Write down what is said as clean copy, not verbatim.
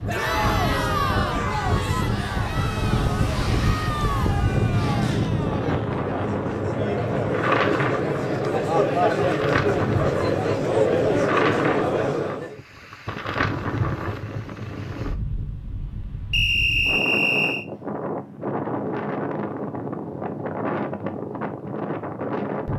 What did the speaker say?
(no speech)